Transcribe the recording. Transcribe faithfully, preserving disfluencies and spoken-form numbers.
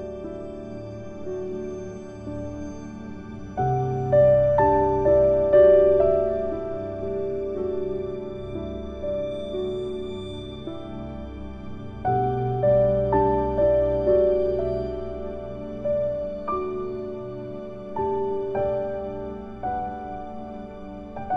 (no speech)